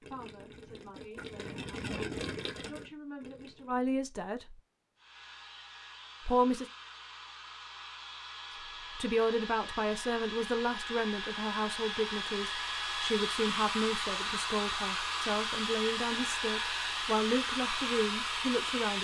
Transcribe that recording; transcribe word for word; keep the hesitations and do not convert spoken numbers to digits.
Father, said Maggie, don't you remember that Mister Riley is dead? Poor Missus To be ordered about by a servant was the last remnant of her household dignities. She would soon have no servant to scold her, herself, and laying down his stick, while Luke left the room, he looked around